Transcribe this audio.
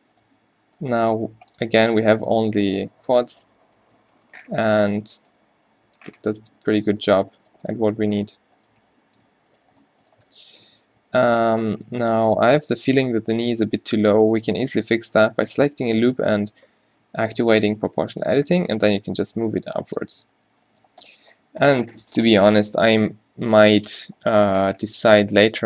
Now again we have only quads, and it does a pretty good job at what we need. Now I have the feeling that the knee is a bit too low. We can easily fix that by selecting a loop and activating proportional editing, and then you can just move it upwards. And to be honest, I might decide later